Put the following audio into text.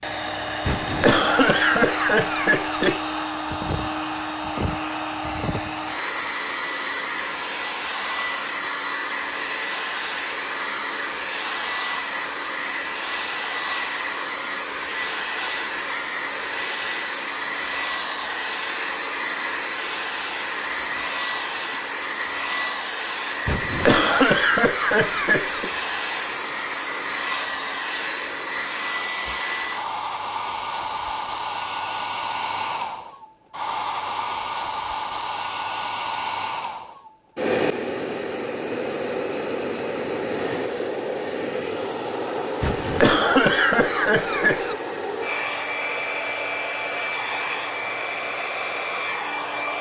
(no speech)